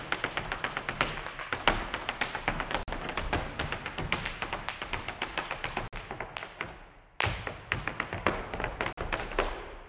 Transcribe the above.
(no speech)